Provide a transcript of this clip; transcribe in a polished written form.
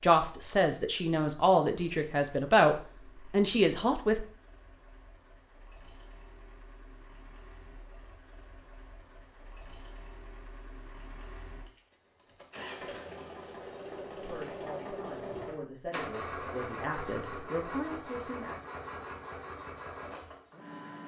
Jost says that she knows all that Dietrich has been about, and she is hot with... ...for the sedative or the acid, your client will come out.